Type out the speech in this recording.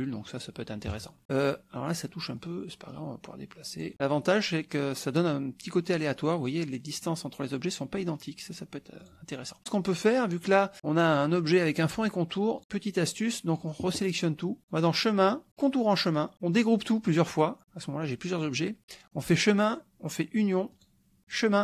donc ça peut être intéressant. Alors là ça touche un peu, c'est pas grave, on va pouvoir déplacer. L'avantage c'est que ça donne un petit côté aléatoire, vous voyez les distances entre les objets sont pas identiques, ça peut être intéressant. Ce qu'on peut faire, vu que là on a un objet avec un fond et contour, petite astuce, donc on resélectionne tout, on va dans chemin, contour en chemin, on dégroupe tout plusieurs fois, à ce moment-là j'ai plusieurs objets, on fait chemin, on fait union, chemin,